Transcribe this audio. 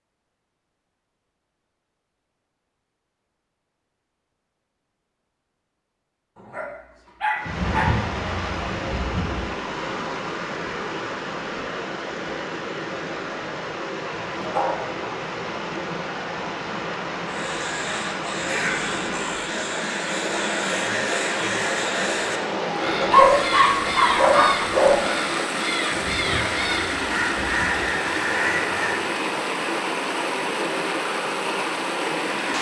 (no speech)